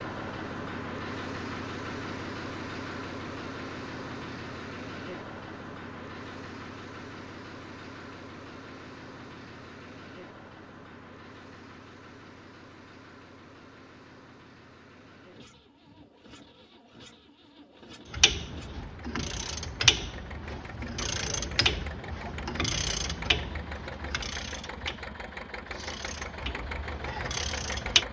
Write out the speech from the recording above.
(no speech)